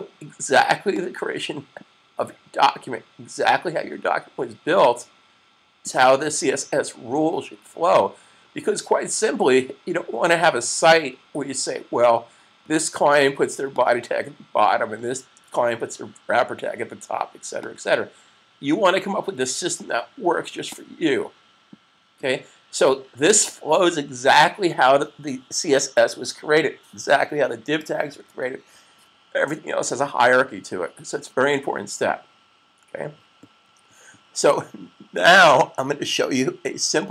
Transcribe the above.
exactly the creation of your document, exactly how your document was built, is how the CSS rules should flow. Because quite simply, you don't want to have a site where you say, well, this client puts their body tag at the bottom and this client puts their wrapper tag at the top, etc., etc. You want to come up with a system that works just for you. Okay? So this flows exactly how the CSS was created, exactly how the div tags were created. Everything else has a hierarchy to it. So it's a very important step. Okay? So now I'm going to show you a simple